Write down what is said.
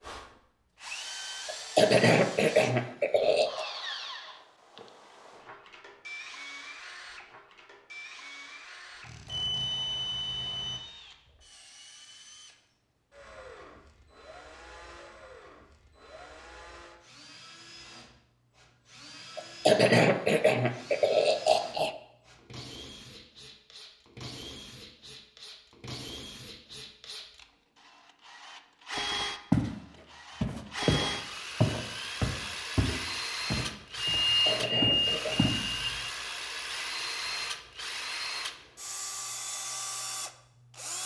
(no speech)